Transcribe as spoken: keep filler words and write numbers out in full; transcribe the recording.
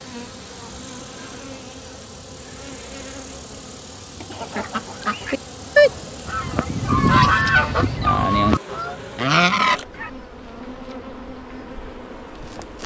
Nah, ini yang